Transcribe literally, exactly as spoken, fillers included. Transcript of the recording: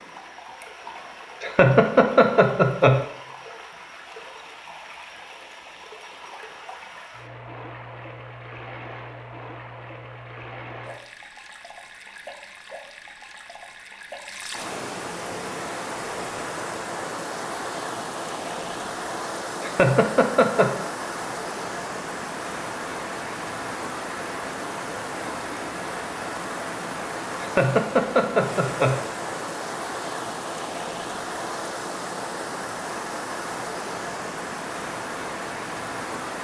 (no speech)